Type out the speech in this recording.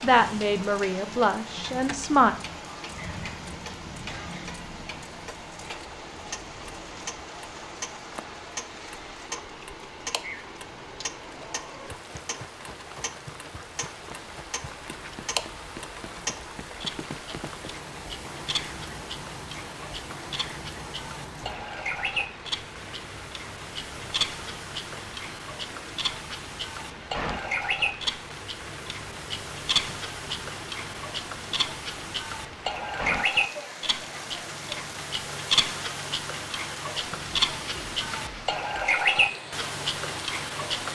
That made Maria blush and smile.